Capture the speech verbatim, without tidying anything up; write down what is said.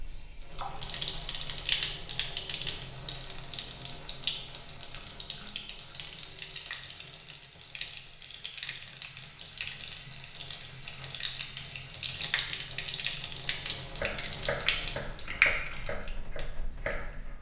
(no speech)